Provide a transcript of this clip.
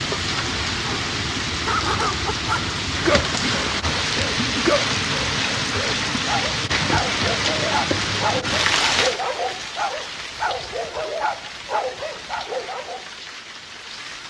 (no speech)